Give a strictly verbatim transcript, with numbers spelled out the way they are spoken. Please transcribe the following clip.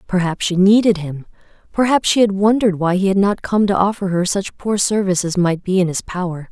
Perhaps she needed him. Perhaps she had wondered why he had not come to offer her such poor service as might be in his power.